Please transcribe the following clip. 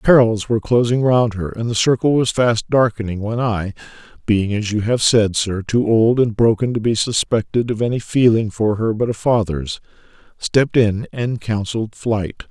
Perils were closing round her, and the circle was fast darkening when I, being, as you have said, sir, too old and broken to be suspected of any feeling for her but a father's, stepped in and counselled flight.